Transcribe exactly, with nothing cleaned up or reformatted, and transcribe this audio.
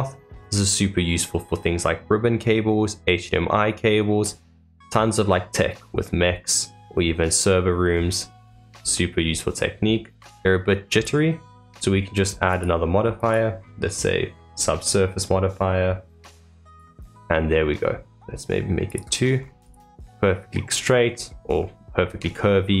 This is super useful for things like ribbon cables, H D M I cables, tons of like tech with mechs or even server rooms. Super useful technique. They're a bit jittery, so we can just add another modifier. Let's say subsurface modifier. And there we go. Let's maybe make it two. Perfectly straight or perfectly curvy.